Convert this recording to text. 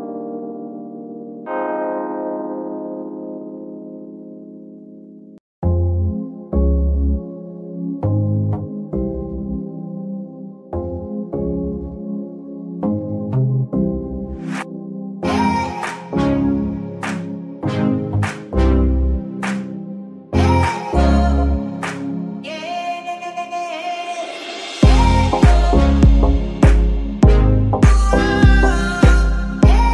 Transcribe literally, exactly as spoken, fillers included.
(no speech)